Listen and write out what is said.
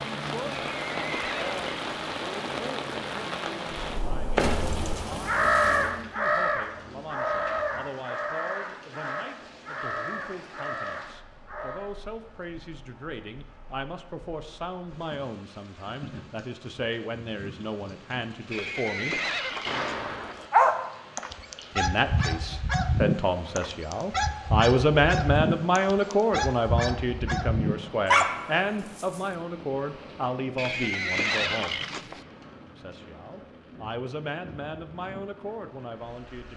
Self-praise is degrading, I must perforce sound my own sometimes, that is to say, when there is no one at hand to do it for me. In that case, said Tom Cecial, I was a madman of my own accord when I volunteered to become your squire, and of my own accord, I'll leave off being one and go home. Cecial, I was a madman of my own accord when I volunteered to